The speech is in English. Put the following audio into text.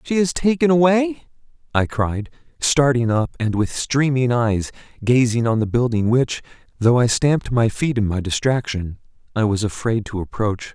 She is taken away?" I cried, starting up and with streaming eyes gazing on the building which, though I stamped my feet in my distraction, I was afraid to approach.